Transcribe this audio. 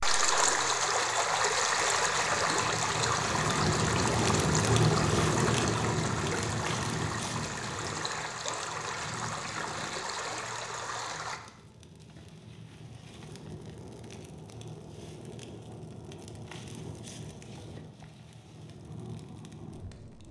(no speech)